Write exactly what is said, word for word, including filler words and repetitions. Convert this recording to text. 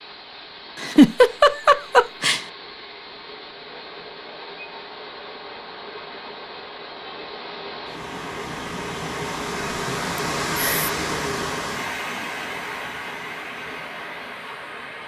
(no speech)